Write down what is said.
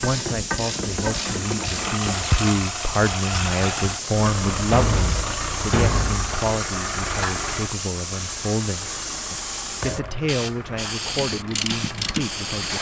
Once I falsely hoped to lead the fiends who, pardoning my outward form, would love me for the excellent qualities which I was capable of unfolding. Yet the tale which I have recorded would be incomplete without the